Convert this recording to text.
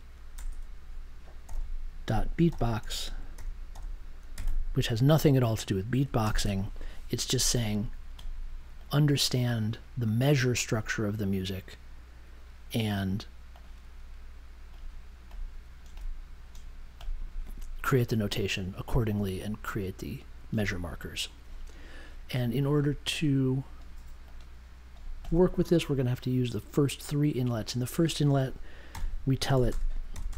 .beatbox, which has nothing at all to do with beatboxing. It's just saying understand the measure structure of the music and create the notation accordingly and create the measure markers. And in order to work with this, we're going to have to use the first three inlets. In the first inlet, we tell it